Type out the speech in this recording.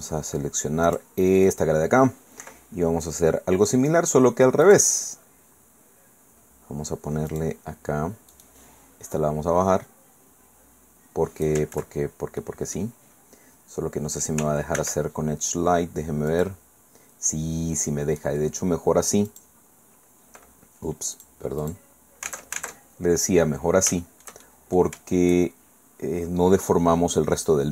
Vamos a seleccionar esta cara de acá y vamos a hacer algo similar, solo que al revés. Vamos a ponerle acá, esta la vamos a bajar porque sí. Solo que no sé si me va a dejar hacer con Edge Light, déjenme ver. Sí me deja, y de hecho mejor así. Ups, perdón. Le decía mejor así porque no deformamos el resto del